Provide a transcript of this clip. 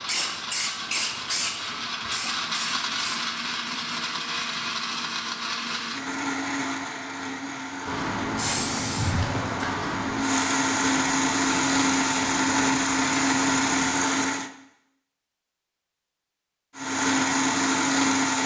(no speech)